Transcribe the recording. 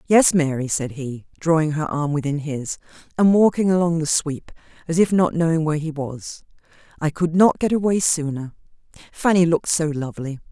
"Yes, Mary," said he, drawing her arm within his, and walking along the sweep, as if not knowing where he was. "I could not get away sooner. Fanny looked so lovely.